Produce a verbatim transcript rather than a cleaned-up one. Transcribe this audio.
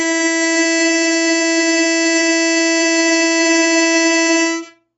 (no speech)